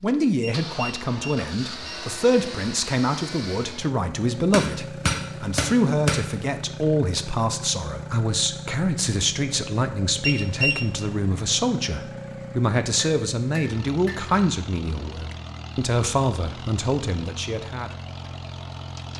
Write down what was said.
When the year had quite come to an end, the third prince came out of the wood to ride to his beloved, and through her to forget all his past sorrow. I was carried through the streets at lightning speed and taken to the room of a soldier, whom I had to serve as a maid and do all kinds of menial work, and to her father, and told him that she had had